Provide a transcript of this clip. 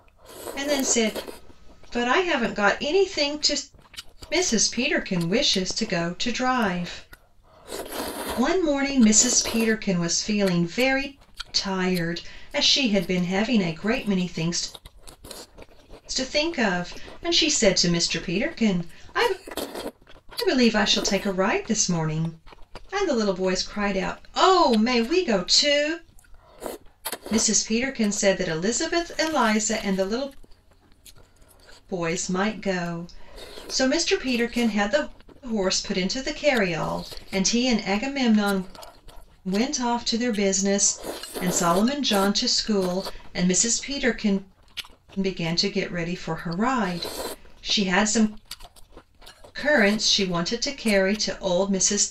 and then said, "But I haven't got anything to—" Mrs. Peterkin wishes to go to drive. One morning Mrs. Peterkin was feeling very tired, as she had been having a great many things to think of, and she said to Mr. Peterkin, I believe I shall take a ride this morning." And the little boys cried out, "Oh, may we go too?" Mrs. Peterkin said that Elizabeth, Eliza, and the little boys might go. So Mr. Peterkin had the horse put into the carryall, and he and Agamemnon went off to their business, and Solomon John to school, and Mrs. Peterkin began to get ready for her ride. She had some currants she wanted to carry to old Mrs.